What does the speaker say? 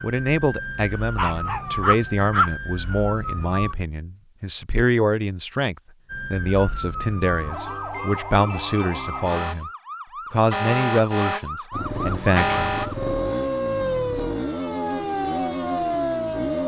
What enabled Agamemnon to raise the armament was more, in my opinion, his superiority in strength than the oaths of Tyndareus, which bound the suitors to follow him, caused many revolutions and factions.